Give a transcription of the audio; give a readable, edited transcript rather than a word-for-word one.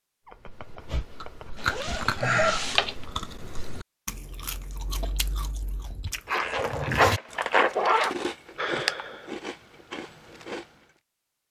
(no speech)